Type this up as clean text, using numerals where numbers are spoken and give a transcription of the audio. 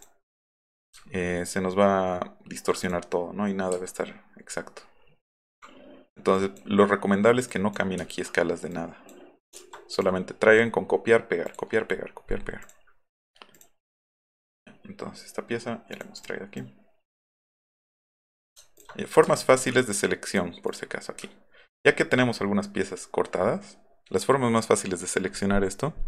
se nos va a distorsionar todo, ¿no? Y nada va a estar exacto. Entonces, lo recomendable es que no cambien aquí escalas de nada. Solamente traigan con copiar, pegar, copiar, pegar, copiar, pegar. Entonces, esta pieza ya la hemos traído aquí. Formas fáciles de selección, por si acaso aquí. Ya que tenemos algunas piezas cortadas, las formas más fáciles de seleccionar esto